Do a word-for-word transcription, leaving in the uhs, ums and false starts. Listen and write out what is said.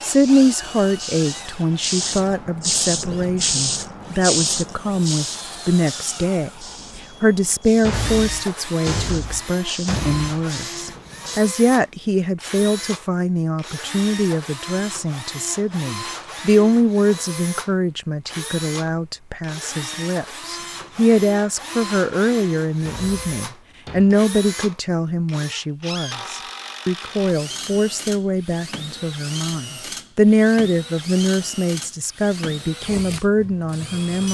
Sydney's heart ached when she thought of the separation that was to come with the next day. Her despair forced its way to expression in words. As yet, he had failed to find the opportunity of addressing to Sydney the only words of encouragement he could allow to pass his lips. He had asked for her earlier in the evening, and nobody could tell him where she was. Recoil forced their way back into her mind. The narrative of the nursemaid's discovery became a burden on her memory.